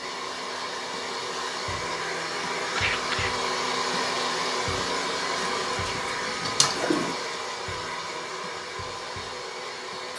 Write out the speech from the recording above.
(no speech)